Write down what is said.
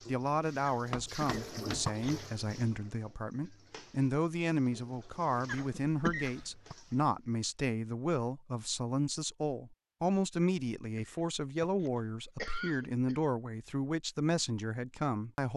The allotted hour has come, he was saying as I entered the apartment, and though the enemies of Okar be within her gates, naught may stay the will of Salensis Ol. Almost immediately a force of yellow warriors appeared in the doorway through which the messenger had come. I